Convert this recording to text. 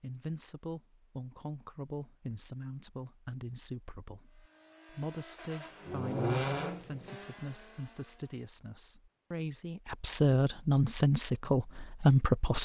invincible, unconquerable, insurmountable and insuperable. Modesty, fineness, sensitiveness and fastidiousness. Crazy, absurd, nonsensical and preposterous.